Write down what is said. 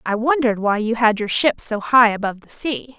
I wondered why you had your ship so high above the sea.